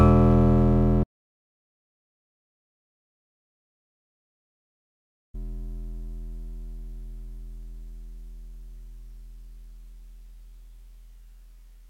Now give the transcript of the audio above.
(no speech)